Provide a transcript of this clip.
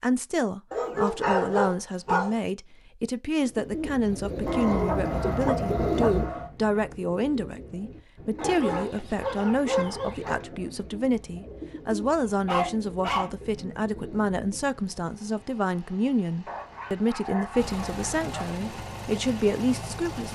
And still, after all allowance has been made, it appears that the canons of pecuniary reputability do, directly or indirectly, materially affect our notions of the attributes of divinity, as well as our notions of what are the fit and adequate manner and circumstances of divine communion. Admitted in the fittings of the sanctuary, it should be at least scrupulously